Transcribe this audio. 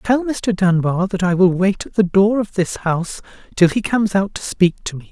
Tell Mr. Dunbar that I will wait at the door of this house till he comes out to speak to me.